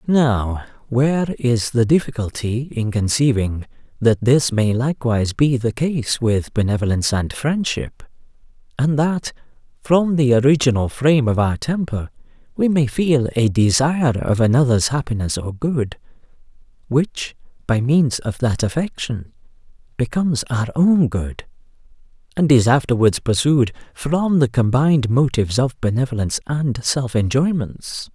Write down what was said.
Now, where is the difficulty in conceiving that this may likewise be the case with benevolence and friendship, and that, from the original frame of our temper, we may feel a desire of another's happiness or good, which, by means of that affection, becomes our own good, and is afterwards pursued from the combined motives of benevolence and self-enjoyments.